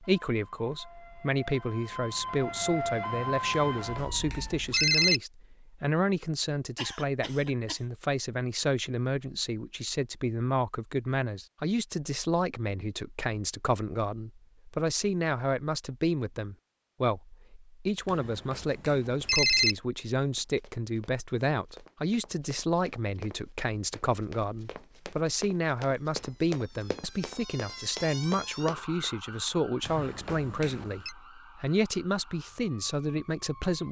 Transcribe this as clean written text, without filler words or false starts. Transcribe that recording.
Equally, of course, many people who throw spilt salt over their left shoulders are not superstitious in the least, and are only concerned to display that readiness in the face of any social emergency which is said to be the mark of good manners. I used to dislike men who took canes to Covent Garden, but I see now how it must have been with them. Well, each one of us must let go those properties which his own stick can do best without. I used to dislike men who took canes to Covent Garden, but I see now how it must have been with them. It must be thick enough to stand much rough usage of a sort which I will explain presently, and yet it must be thin so that it makes a pleasant